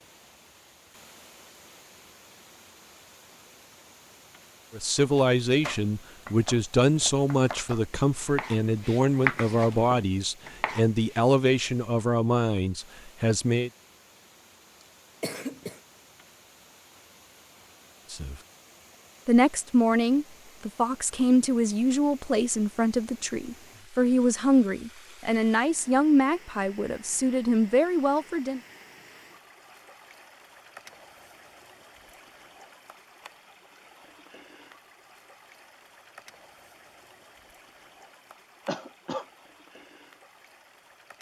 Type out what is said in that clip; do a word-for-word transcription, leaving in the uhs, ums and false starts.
A civilization which has done so much for the comfort and adornment of our bodies and the elevation of our minds has made The next morning, the fox came to his usual place in front of the tree, for he was hungry, and a nice young magpie would have suited him very well for dinner.